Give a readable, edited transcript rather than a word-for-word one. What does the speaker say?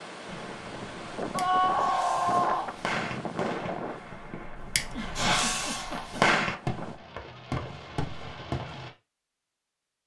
(no speech)